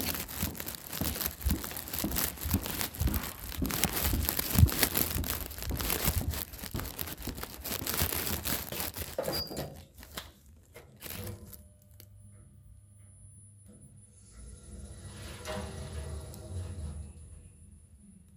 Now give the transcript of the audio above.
(no speech)